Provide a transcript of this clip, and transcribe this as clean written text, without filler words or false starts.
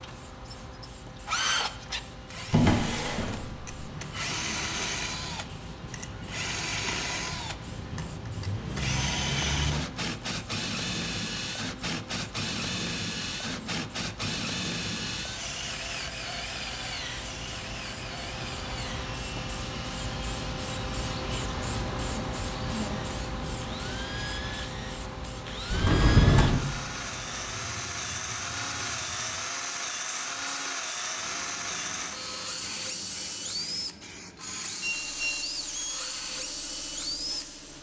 (no speech)